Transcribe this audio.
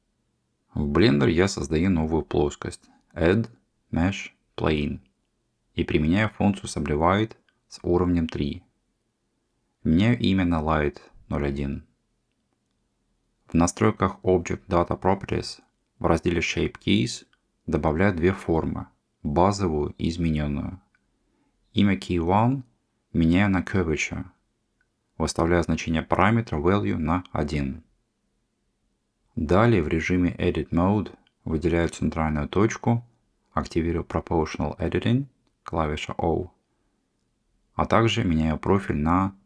В Blender я создаю новую плоскость Add Mesh Plane и применяю функцию Subdivide с уровнем 3. Меняю имя на Light 01. В настройках Object Data Properties в разделе Shape Keys добавляю две формы, базовую и измененную. Имя Key 1 меняю на Curvature. Выставляю значение параметра Value на 1. Далее в режиме Edit Mode выделяю центральную точку, активирую Proportional Editing, клавиша O, а также меняю профиль на